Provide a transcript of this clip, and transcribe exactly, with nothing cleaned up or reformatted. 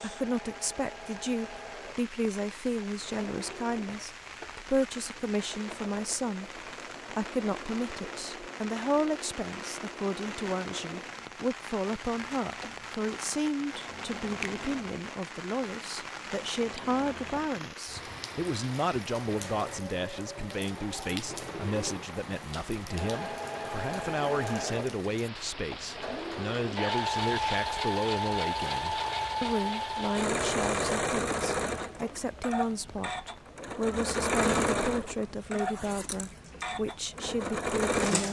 I could not expect the Duke, deeply as I feel his generous kindness, to purchase a commission for my son. I could not permit it, and the whole expense, according to Anjou, would fall upon her, for it seemed to be the opinion of the lawyers that she had hired the Baroness. It was not a jumble of dots and dashes conveying through space a message that meant nothing to him. For half an hour he sent it away into space. None of the others in their shacks below him awakening. The room lined with shelves and cupboards, except in one spot, where was suspended a portrait of Lady Barbara, which she had bequeathed me